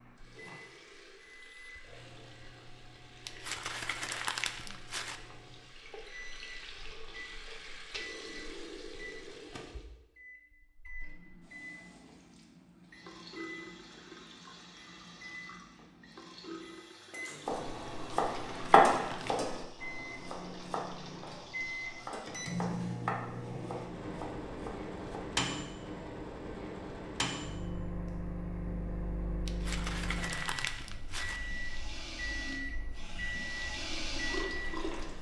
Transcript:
(no speech)